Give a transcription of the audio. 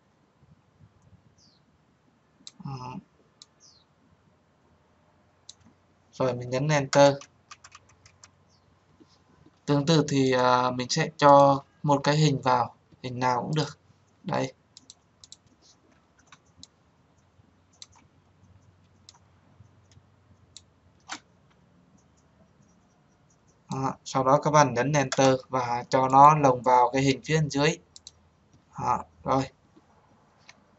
Rồi mình nhấn Enter. Tương tự thì mình sẽ cho một cái hình vào, hình nào cũng được. Đây. Sau đó các bạn nhấn Enter và cho nó lồng vào cái hình phía bên dưới. Rồi.